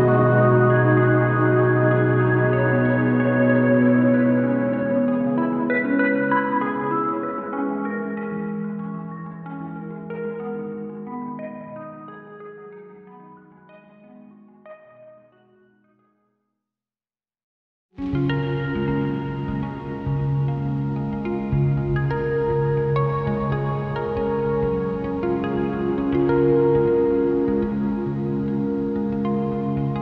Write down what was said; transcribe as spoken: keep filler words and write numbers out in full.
(no speech)